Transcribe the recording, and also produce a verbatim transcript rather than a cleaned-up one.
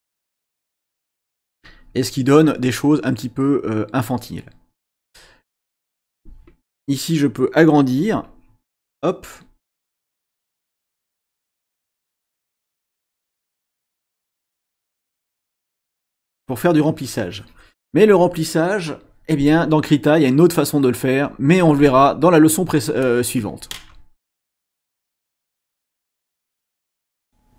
Et ce qui donne des choses un petit peu euh, infantiles. Ici, je peux agrandir. Hop. Pour faire du remplissage. Mais le remplissage, eh bien, dans Krita, il y a une autre façon de le faire, mais on le verra dans la leçon euh, suivante.